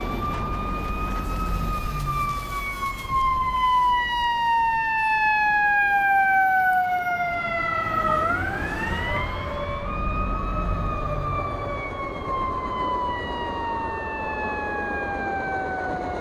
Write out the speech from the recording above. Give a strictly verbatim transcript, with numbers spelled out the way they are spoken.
(no speech)